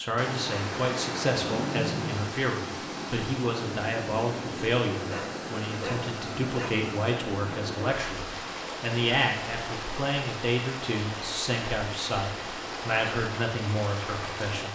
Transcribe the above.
sorry to say, quite successful as an interferer, but he was a diabolical failure when he attempted to duplicate White's work as a lecturer, and the act, after playing a date or two, sank out of sight, and I have heard nothing more of her profession.